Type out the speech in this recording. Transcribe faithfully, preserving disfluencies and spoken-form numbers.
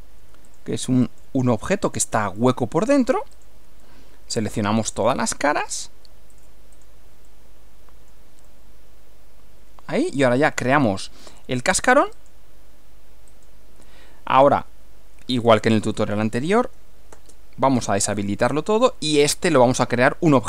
que es un, un objeto que está hueco por dentro. Seleccionamos todas las caras. Ahí, y ahora ya creamos el cascarón. Ahora, igual que en el tutorial anterior, vamos a deshabilitarlo todo y este lo vamos a crear un objeto.